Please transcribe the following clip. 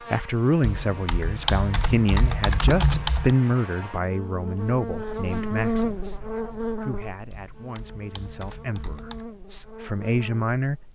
After ruling several years, Valentinian had just been murdered by a Roman noble named Maximus, who had at once made himself emperor. From Asia Minor